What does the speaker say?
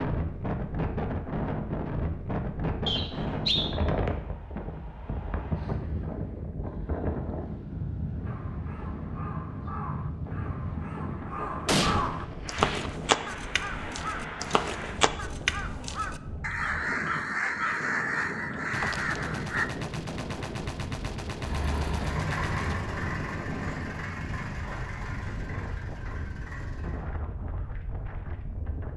(no speech)